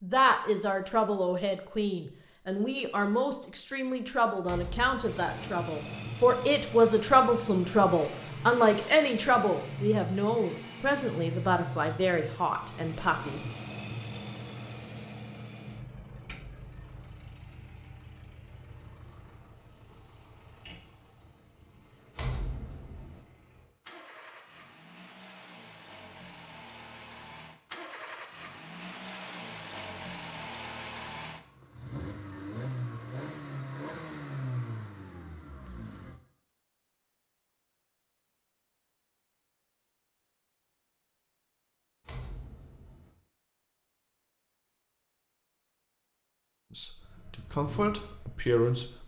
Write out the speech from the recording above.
That is our trouble, O head queen, and we are most extremely troubled on account of that trouble, for it was a troublesome trouble, unlike any trouble we have known. Presently the butterfly very hot and puffy. To comfort, appearance,